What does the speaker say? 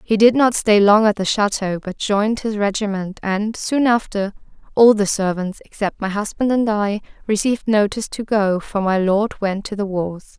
He did not stay long at the chateau, but joined his regiment, and, soon after, all the servants, except my husband and I, received notice to go, for my lord went to the wars.